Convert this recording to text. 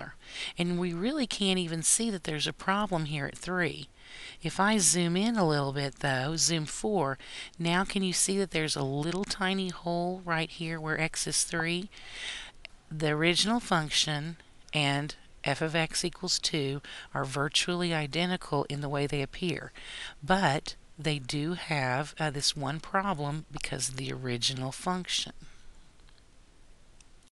And we really can't even see that there's a problem here at 3. If I zoom in a little bit though, zoom 4, now can you see that there's a little tiny hole right here where x is 3? The original function and f of x equals 2 are virtually identical in the way they appear, but they do have this one problem because of the original function.